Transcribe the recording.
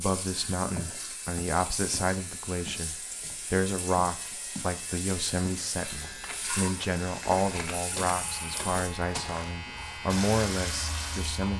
Above this mountain, on the opposite side of the glacier, there is a rock like the Yosemite Sentinel, and in general all the wall rocks, as far as I saw them, are more or less Yosemite